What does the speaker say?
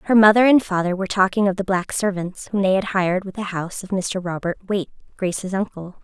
Her mother and father were talking of the black servants whom they had hired with the house of Mr. Robert Waite, Grace's uncle.